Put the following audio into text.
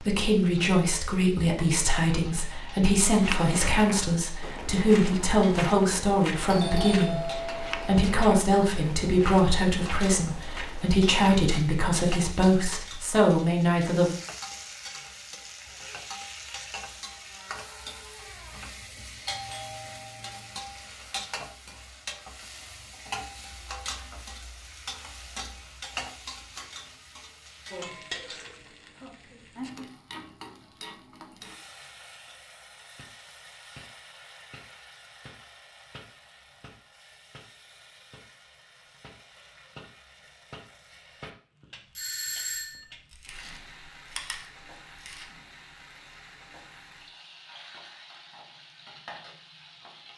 The king rejoiced greatly at these tidings, and he sent for his counsellors, to whom he told the whole story from the beginning. And he caused Elphin to be brought out of prison, and he chided him because of his boast. So may neither the